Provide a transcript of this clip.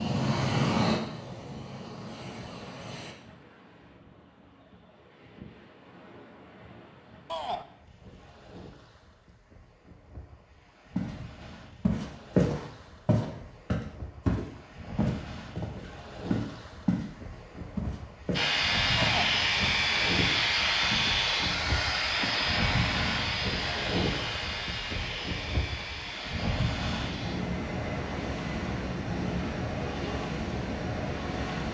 (no speech)